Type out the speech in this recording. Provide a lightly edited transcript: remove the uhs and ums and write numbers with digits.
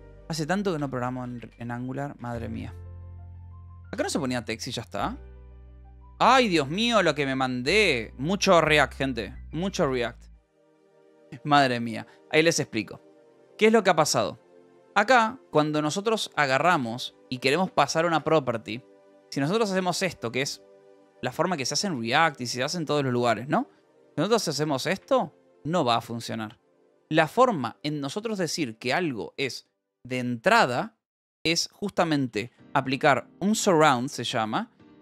Hace tanto que no programo en Angular. Madre mía. ¿Acá no se ponía text y ya está? ¡Ay, Dios mío, lo que me mandé! Mucho React, gente. Mucho React. Madre mía. Ahí les explico. ¿Qué es lo que ha pasado? Acá, cuando nosotros agarramos y queremos pasar una property, si nosotros hacemos esto, que es la forma que se hace en React y se hace en todos los lugares, ¿no? Si nosotros hacemos esto, no va a funcionar. La forma en nosotros decir que algo es de entrada es justamente aplicar un surround, se llama,